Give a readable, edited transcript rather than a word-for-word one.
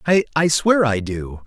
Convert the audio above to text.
I swear I do.